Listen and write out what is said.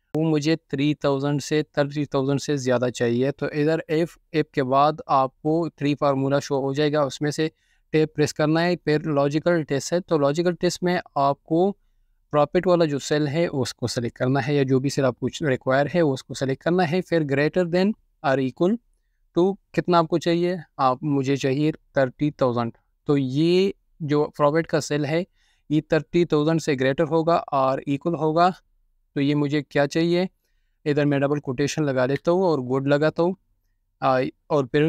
वो मुझे 3000 से 30,000 से ज़्यादा चाहिए। तो इधर एफ के बाद आपको 3 फार्मूला शो हो जाएगा, उसमें से टैब प्रेस करना है। फिर लॉजिकल टेस्ट है, तो लॉजिकल टेस्ट में आपको प्रॉफिट वाला जो सेल है उसको सेलेक्ट करना है, या जो भी सेल आपको रिक्वायर है उसको सेलेक्ट करना है। फिर ग्रेटर देन और इक्वल टू कितना आपको चाहिए, मुझे चाहिए 30,000। तो ये जो प्रॉफिट का सेल है ये 30,000 से ग्रेटर होगा और इक्वल होगा। तो ये मुझे क्या चाहिए, इधर मैं डबल कोटेशन लगा लेता हूँ और गुड लगाता हूँ और फिर